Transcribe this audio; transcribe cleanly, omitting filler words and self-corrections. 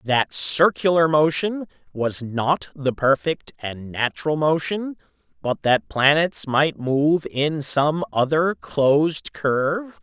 that circular motion was not the perfect and natural motion, but that planets might move in some other closed curve?